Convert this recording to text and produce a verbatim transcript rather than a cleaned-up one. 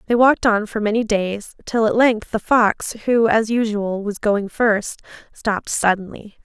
They walked on for many days, till at length the fox, who, as usual, was going first, stopped suddenly.